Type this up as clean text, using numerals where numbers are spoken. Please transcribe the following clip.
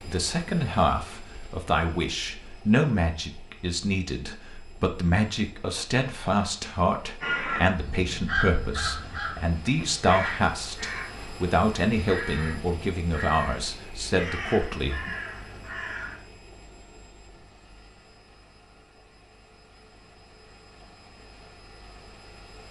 The second half of thy wish, no magic is needed, but the magic of steadfast heart and the patient purpose, and these thou hast, without any helping or giving of ours, said the courtly.